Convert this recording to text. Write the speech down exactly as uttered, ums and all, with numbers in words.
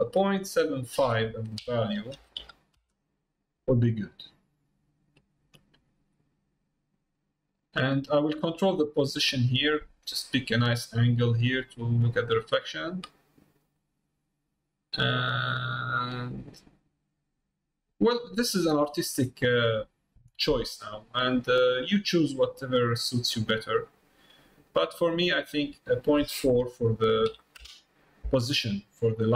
a zero point seven five value would be good. And I will control the position here. Just pick a nice angle here to look at the reflection. And well, this is an artistic uh, choice now, and uh, you choose whatever suits you better. But for me, I think a zero point four for the position for the